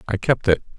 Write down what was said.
I kept it.